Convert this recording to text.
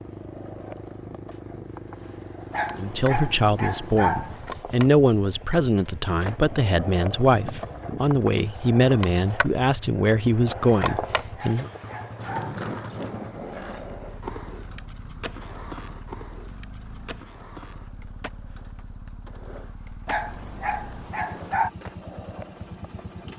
until her child was born, and no one was present at the time but the headman's wife. On the way, he met a man who asked him where he was going, and